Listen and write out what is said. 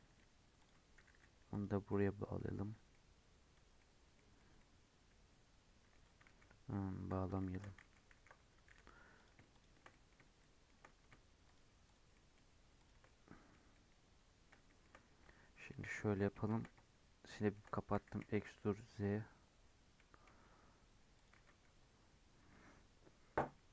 Onu da buraya bağlayalım. Bağlamayalım. Şimdi şöyle yapalım. Silip kapattım. Extrude Z.